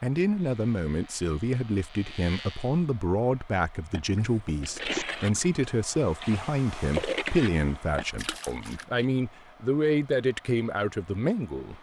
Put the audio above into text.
And in another moment Sylvia had lifted him upon the broad back of the gentle beast, and seated herself behind him, pillion fashion. I mean, the way that it came out of the mangle.